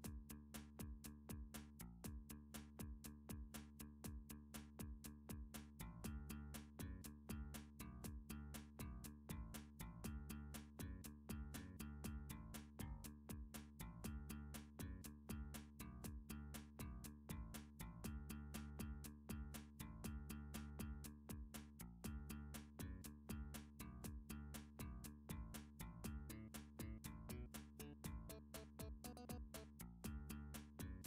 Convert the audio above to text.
(no speech)